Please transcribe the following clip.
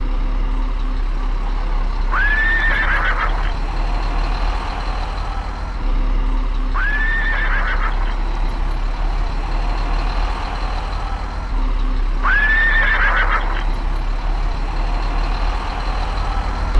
(no speech)